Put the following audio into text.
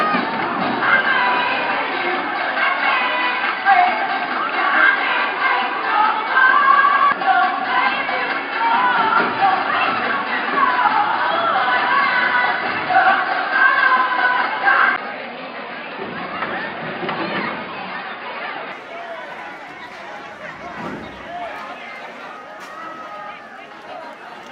(no speech)